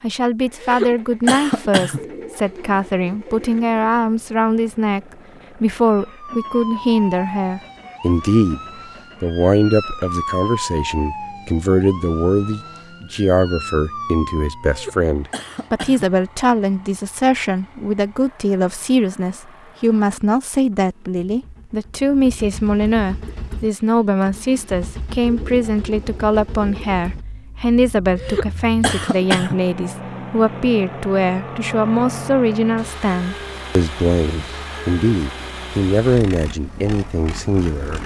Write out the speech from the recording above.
"I shall bid father good night first," said Catherine, putting her arms round his neck before we could hinder her. Indeed, the wind-up of the conversation converted the worthy geographer into his best friend. But Isabel challenged this assertion with a good deal of seriousness. "You must not say that, Lily." The two Mrs. Molyneux, these nobleman's sisters, came presently to call upon her, and Isabel took a fancy to the young ladies, who appeared to her to show a most original stand. His blame. Indeed, he never imagined anything singular